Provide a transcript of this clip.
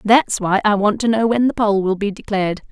That's why I want to know when the poll will be declared.